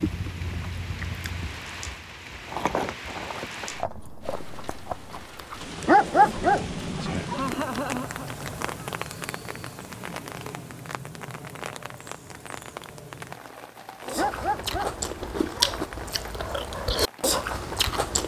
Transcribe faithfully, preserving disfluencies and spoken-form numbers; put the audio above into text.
(no speech)